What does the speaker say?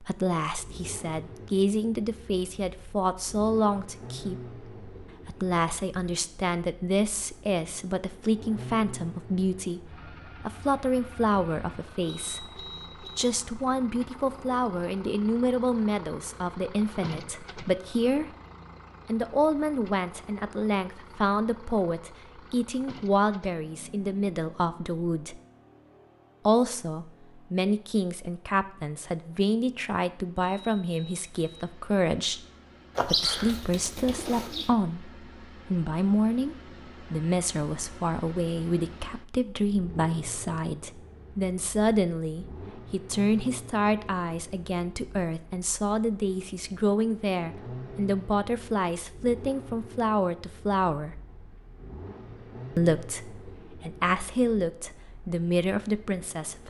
"At last," he said, gazing into the face he had fought so long to keep. "At last I understand that this is but a fleeting phantom of beauty, a fluttering flower of a face, just one beautiful flower in the innumerable meadows of the infinite. But here..." And the old man went and at length found the poet eating wild berries in the middle of the wood. Also, many kings and captains had vainly tried to buy from him his gift of courage, but the sleeper still slept on, and by morning the miser was far away with a captive dream by his side. Then suddenly he turned his tired eyes again to earth and saw the daisies growing there and the butterflies flitting from flower to flower. Looked, and as he looked, the mirror of the princess